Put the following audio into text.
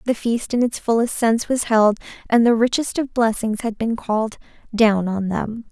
The feast in its fullest sense was held, and the richest of blessings had been called down on them.